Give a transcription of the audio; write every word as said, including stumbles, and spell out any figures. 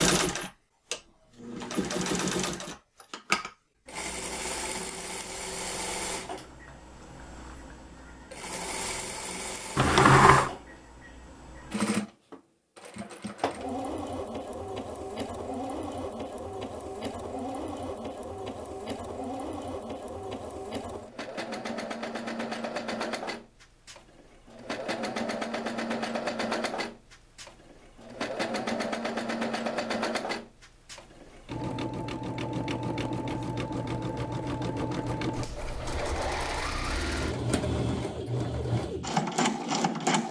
(no speech)